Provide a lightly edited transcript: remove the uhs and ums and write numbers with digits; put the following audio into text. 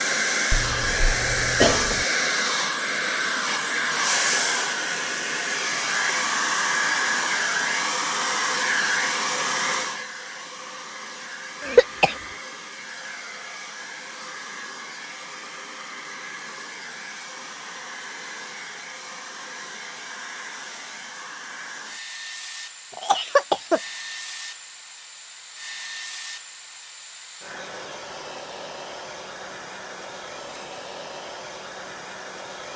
(no speech)